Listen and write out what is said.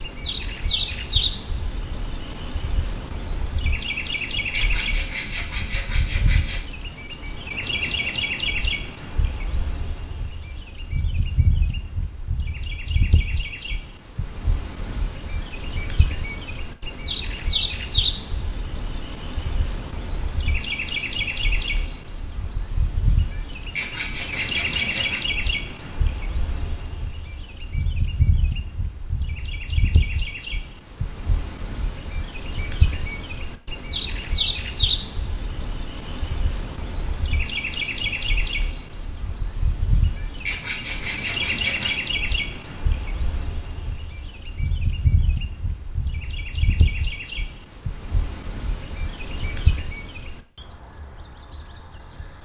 (no speech)